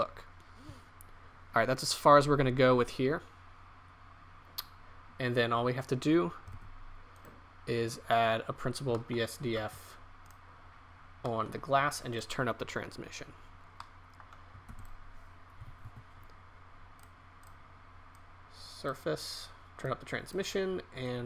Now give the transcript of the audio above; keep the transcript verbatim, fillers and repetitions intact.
look. All right, that's as far as we're going to go with here. And then all we have to do is add a principal B S D F on the glass and just turn up the transmission. Surface, turn up the transmission, and